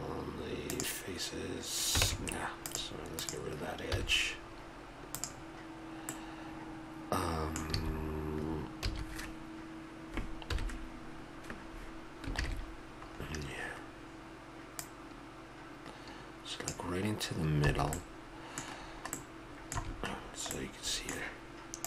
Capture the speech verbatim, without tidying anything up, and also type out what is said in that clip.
on the faces. Yeah, so let's get rid of that edge. Um, yeah. So like right into the middle. So you can see